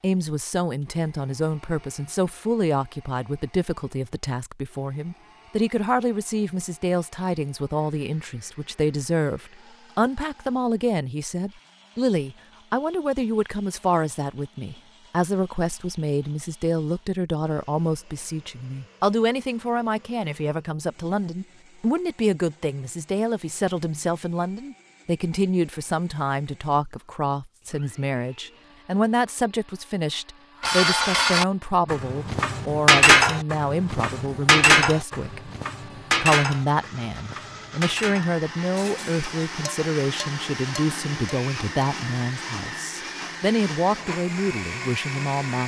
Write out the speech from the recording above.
Ames was so intent on his own purpose and so fully occupied with the difficulty of the task before him that he could hardly receive Mrs. Dale's tidings with all the interest which they deserved. "Unpack them all again," he said. "Lily, I wonder whether you would come as far as that with me." As the request was made, Mrs. Dale looked at her daughter almost beseechingly. "I'll do anything for him I can if he ever comes up to London. Wouldn't it be a good thing, Mrs. Dale, if he settled himself in London?" They continued for some time to talk of Crofts and his marriage, and when that subject was finished, they discussed their own probable, or as it seemed now improbable, removal to Guestwick, calling him that man, and assuring her that no earthly consideration should induce him to go into that man's house. Then he had walked away moodily, wishing them all